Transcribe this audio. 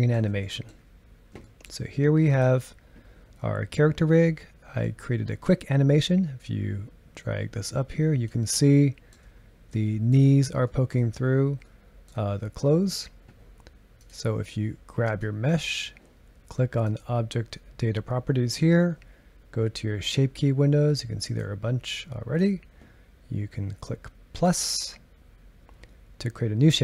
animation. So here we have our character rig. I created a quick animation. If you drag this up here, you can see the knees are poking through the clothes. So if you grab your mesh, click on Object Data Properties here, go to your Shape Key windows, you can see there are a bunch already. You can click plus to create a new shape.